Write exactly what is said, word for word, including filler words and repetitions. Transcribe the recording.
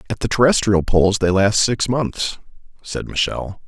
At the terrestrial poles, they last six months, said Michelle.